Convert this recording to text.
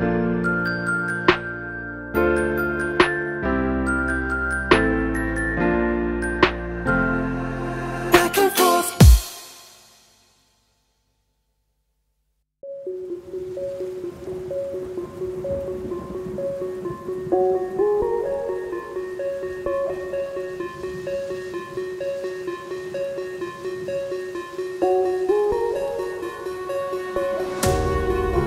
(no speech)